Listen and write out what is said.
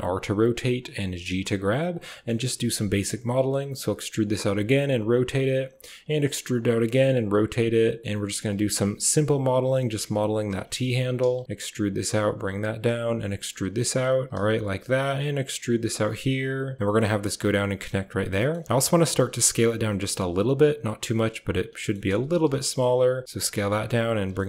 R to rotate and G to grab, and just do some basic modeling. So extrude this out again and rotate it, and extrude out again and rotate it. And we're just going to do some simple modeling, just modeling that T handle. Extrude this out, bring that down, and extrude this out. All right, like that, and extrude this out here. And we're going to have this go down and connect right there. I also want to start to scale it down just a little bit, not too much, but it should be a little bit smaller. So scale that down and bring